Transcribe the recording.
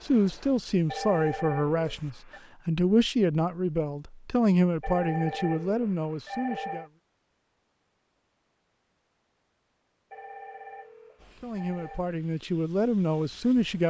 Sue still seemed sorry for her rashness, and to wish she had not rebelled, telling him at parting that she would let him know as soon as she got